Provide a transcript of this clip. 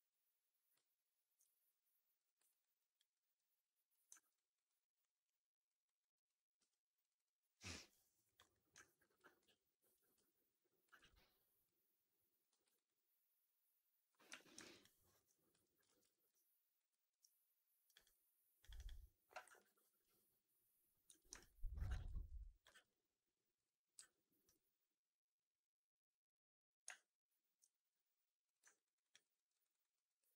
(no speech)